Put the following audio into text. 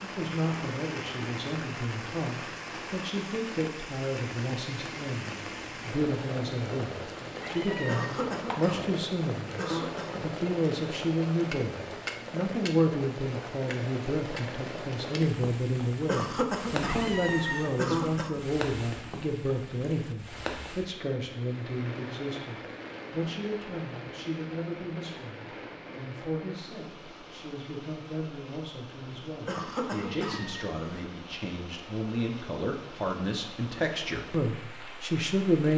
It was not whatever she resented being taught, but she did get tired of the lessons ending, beautiful as they were. She began, much too soon in this, to feel as if she were new born. Nothing worthy of being called a new birth can take place anywhere but in the will, and poor Letty's will was not yet old enough to give birth to anything. It scarcely indeed existed. When she returned home she would never be his friend, and for his sake she has become deadly also to his wife. The adjacent strata may be changed only in color, hardness, and texture. Good. She should remain